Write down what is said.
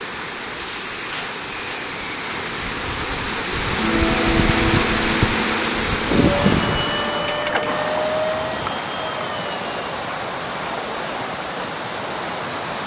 (no speech)